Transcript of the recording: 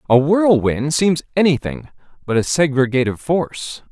A whirlwind seems anything but a segregative force.